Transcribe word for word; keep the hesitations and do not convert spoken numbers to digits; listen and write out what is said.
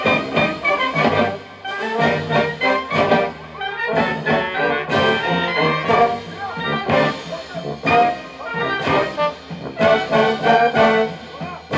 (no speech)